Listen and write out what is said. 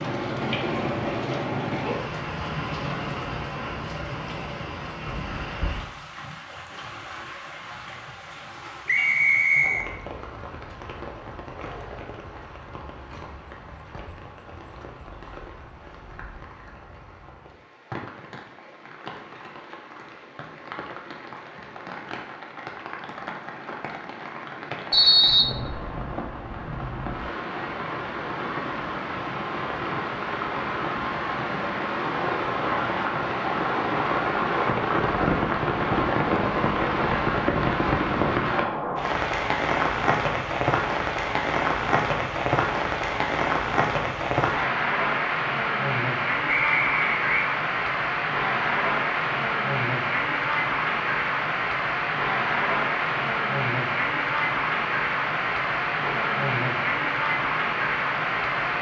(no speech)